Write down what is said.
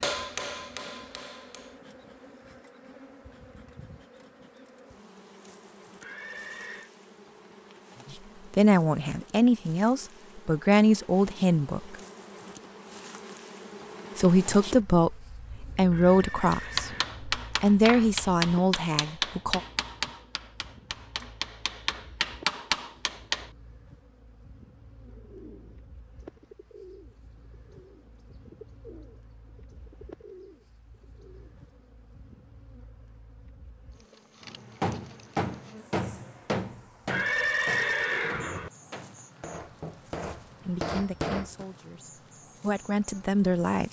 Then I won't have anything else but Granny's old hymn book. So he took the boat and rowed across, and there he saw an old hag who called, and became the king's soldiers, who had granted them their lives.